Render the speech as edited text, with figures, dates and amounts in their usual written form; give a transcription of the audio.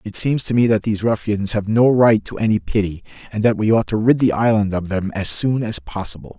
It seems to me that these ruffians have no right to any pity, and that we ought to rid the island of them as soon as possible.